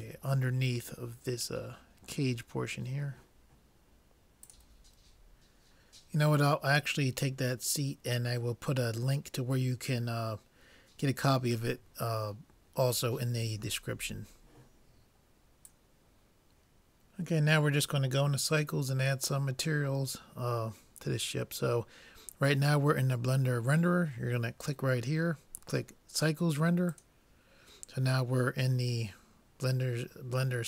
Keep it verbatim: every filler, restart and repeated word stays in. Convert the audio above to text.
underneath of this uh, cage portion here. You know what, I'll actually take that seat and I will put a link to where you can uh, get a copy of it uh, also in the description. Okay, now we're just going to go into cycles and add some materials uh, to this ship. So right now we're in the Blender renderer. You're going to click right here, click cycles render. So now we're in the Blender Blender